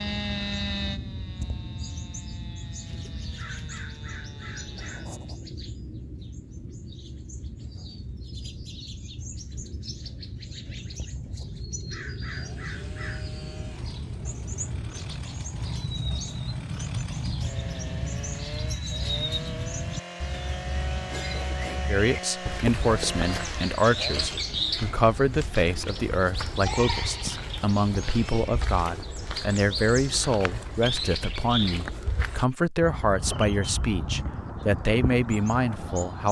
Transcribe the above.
Chariots and horsemen and archers who covered the face of the earth like locusts among the people of God, and their very soul resteth upon you. Comfort their hearts by your speech, that they may be mindful how